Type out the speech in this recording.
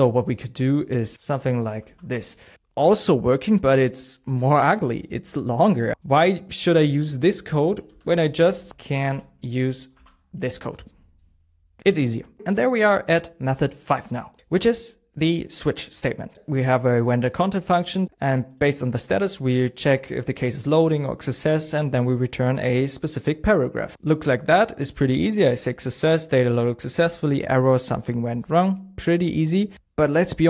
So what we could do is something like this. Also working, but it's more ugly. It's longer. Why should I use this code when I just can use this code? It's easier. And there we are at method 5 now, which is the switch statement. We have a renderContent function, and based on the status, we check if the case is loading or success, and then we return a specific paragraph. Looks like that. Is pretty easy. I say success, data loaded successfully, error, something went wrong. Pretty easy. But let's be